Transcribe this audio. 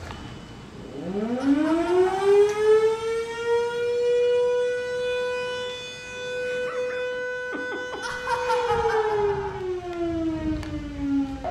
(no speech)